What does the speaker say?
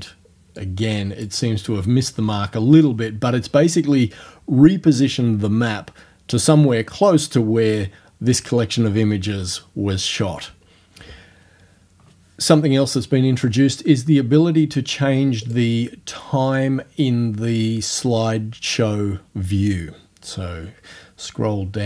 again, it seems to have missed the mark a little bit, but it's basically repositioned the map to somewhere close to where this collection of images was shot. Something else that's been introduced is the ability to change the time in the slideshow view. So scroll down.